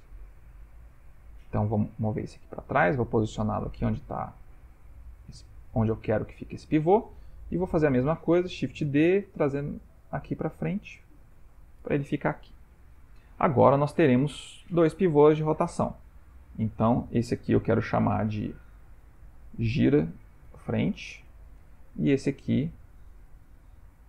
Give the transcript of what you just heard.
Então, vou mover esse aqui para trás, vou posicioná-lo aqui onde eu quero que fique esse pivô. E vou fazer a mesma coisa, Shift D, trazendo aqui para frente, para ele ficar aqui. Agora nós teremos 2 pivôs de rotação. Então, esse aqui eu quero chamar de gira frente. E esse aqui